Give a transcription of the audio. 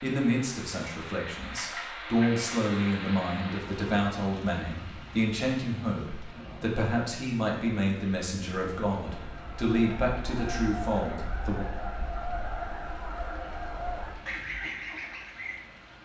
In the midst of such reflections, dawned slowly in the mind of the devout old man the enchanting hope that perhaps he might be made the messenger of God to lead back to the true fold the